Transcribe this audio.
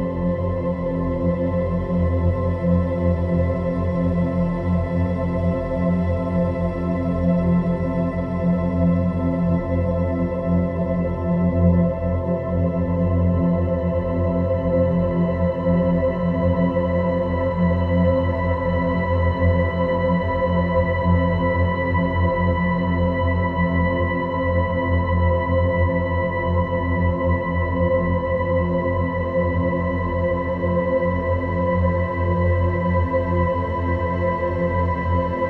(no speech)